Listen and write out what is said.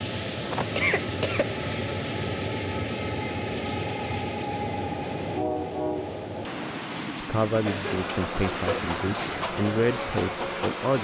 Cover the boots and paint white and boots in red paint and orange.